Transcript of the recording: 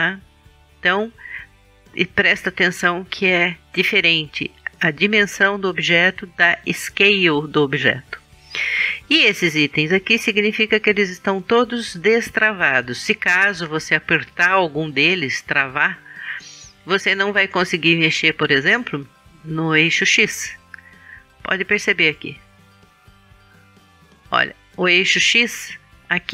tá? Então, e presta atenção que é diferente a dimensão do objeto da scale do objeto. E esses itens aqui significa que eles estão todos destravados. Se caso você apertar algum deles, travar, você não vai conseguir mexer, por exemplo, no eixo X. Pode perceber aqui. Olha, o eixo X